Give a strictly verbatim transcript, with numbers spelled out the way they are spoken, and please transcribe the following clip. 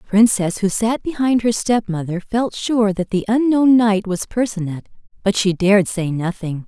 Princess, who sat behind her stepmother, felt sure that the unknown knight was Percinet, but she dared say nothing.